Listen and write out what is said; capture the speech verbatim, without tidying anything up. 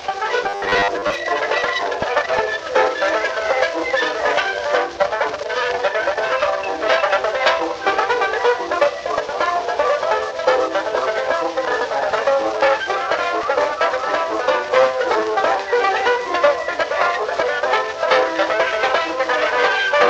(no speech)